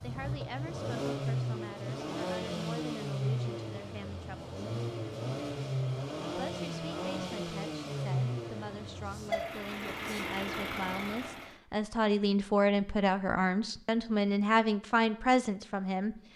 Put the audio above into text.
They hardly ever spoke of personal matters or uttered more than an allusion to their family troubles. "Bless your sweet face, my pet," she said, the mother's strong love filling her clean eyes with mildness, as Totty leaned forward and put out her arms. "Gentleman, and having fine presents from him,